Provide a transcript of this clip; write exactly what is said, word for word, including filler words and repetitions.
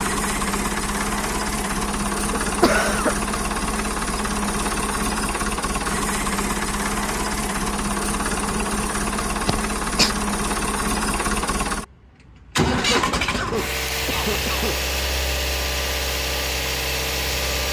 (no speech)